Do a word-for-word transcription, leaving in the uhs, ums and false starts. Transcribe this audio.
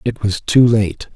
It was too late.